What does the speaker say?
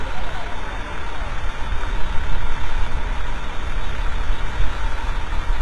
(no speech)